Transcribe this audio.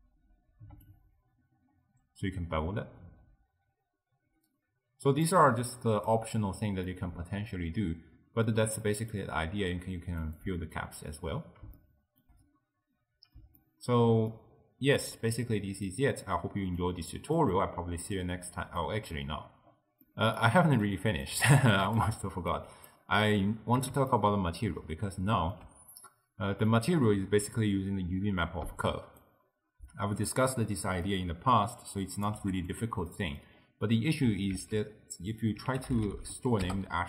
So you can build it. So these are just the optional things that you can potentially do, but that's basically the idea. You can fill the caps as well. So yes, basically this is it. I hope you enjoyed this tutorial. I'll probably see you next time. Oh, actually no. I haven't really finished. I almost forgot. I want to talk about the material because now the material is basically using the UV map of curve. I've discussed this idea in the past, so it's not really difficult thing. But the issue is that if you try to store an image